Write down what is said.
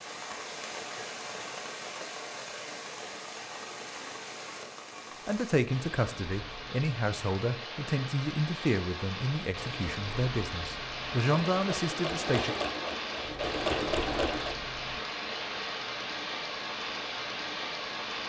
and to take into custody any householder attempting to interfere with them in the execution of their business. The gendarme assisted the station.